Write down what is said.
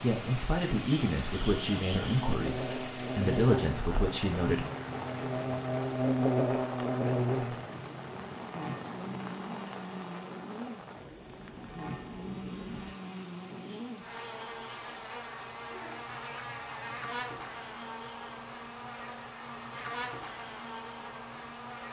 Yet, in spite of the eagerness with which she made her inquiries, and the diligence with which she noted